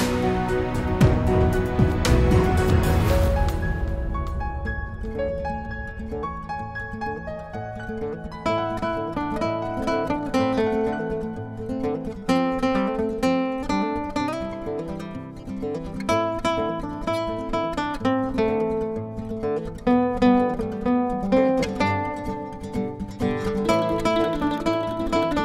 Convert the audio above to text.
(no speech)